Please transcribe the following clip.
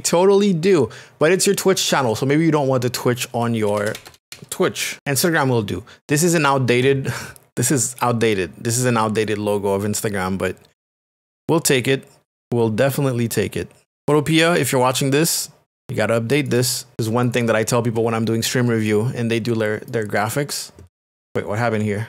totally do. But it's your Twitch channel, so maybe you don't want the Twitch on your Twitch. Instagram will do. This is an outdated, this is an outdated logo of Instagram, but we'll take it. We'll definitely take it. Photopia, if you're watching this, you got to update this. This is one thing that I tell people when I'm doing stream review and they do their graphics. Wait, what happened here?